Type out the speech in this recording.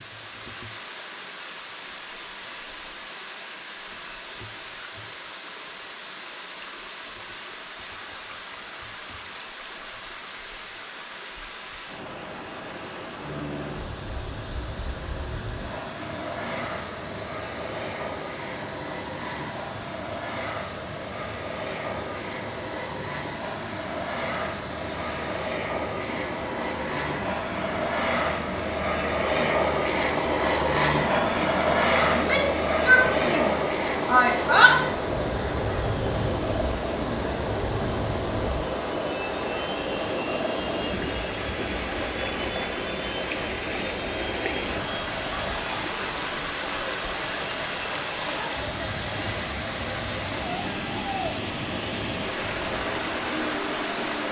Mr. Beast, over.